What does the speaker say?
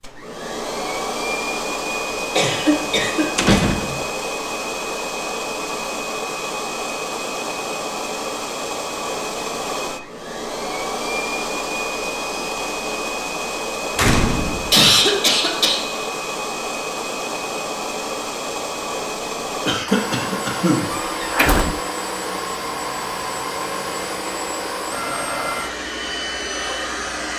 (no speech)